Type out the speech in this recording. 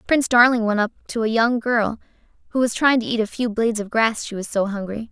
Prince Darling went up to a young girl who was trying to eat a few blades of grass. She was so hungry.